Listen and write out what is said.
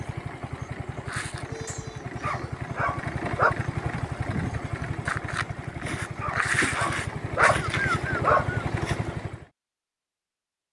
(no speech)